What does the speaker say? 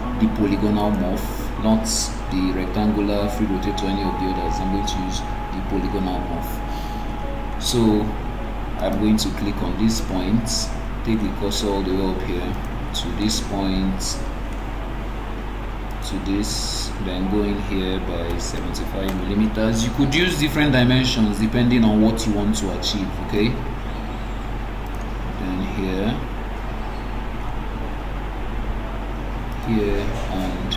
the polygonal morph, not the rectangular, free rotate, or any of the others. I'm going to use the polygonal morph. So I'm going to click on this point, take the cursor all the way up here to this point, to this, then go in here by 75 millimeters. You could use different dimensions depending on what you want to achieve. Okay, then here and